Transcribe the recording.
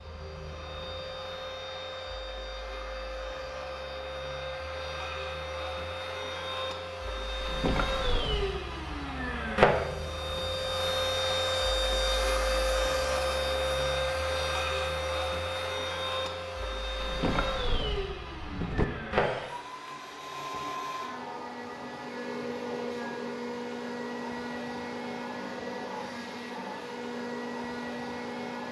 (no speech)